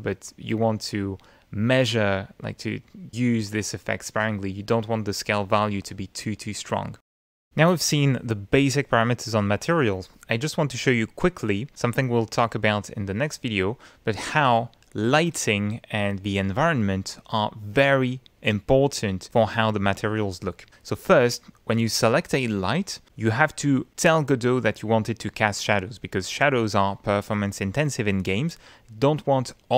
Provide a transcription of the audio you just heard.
but you want to measure, like to use this effect sparingly. You don't want the scale value to be too strong. Now we've seen the basic parameters on materials. I just want to show you quickly something we'll talk about in the next video, but how lighting and the environment are very important for how the materials look. So first, when you select a light, you have to tell Godot that you want it to cast shadows, because shadows are performance intensive in games. You don't want